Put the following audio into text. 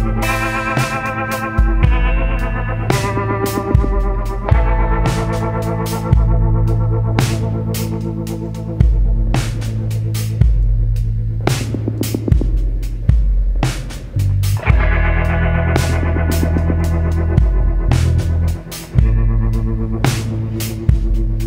(no speech)